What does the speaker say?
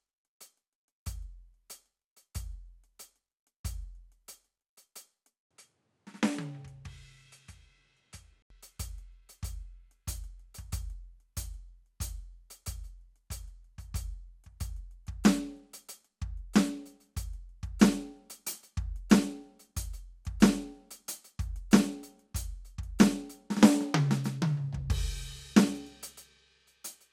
(no speech)